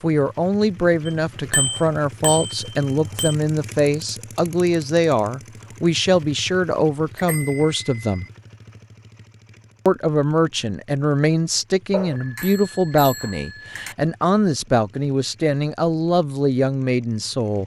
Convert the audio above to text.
If we are only brave enough to confront our faults and look them in the face, ugly as they are, we shall be sure to overcome the worst of them. Of a merchant and remained sticking in a beautiful balcony, and on this balcony was standing a lovely young maiden soul,